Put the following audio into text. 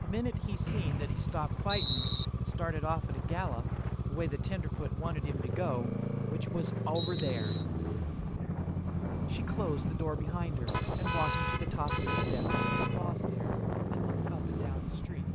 minute he seen that he stopped fighting and started off at a gallop the way the tenderfoot wanted him to go, which was over there. She closed the door behind her and walking to the top of the steps, paused there and looked up and down the street.